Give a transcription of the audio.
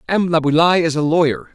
M. Labulai is a lawyer.